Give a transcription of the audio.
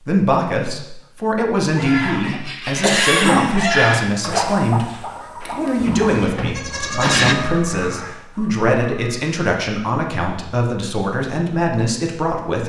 Then Bacchus, for it was indeed he, as if shaking off his drowsiness, exclaimed, "What are you doing with me?" by some princes, who dreaded its introduction on account of the disorders and madness it brought with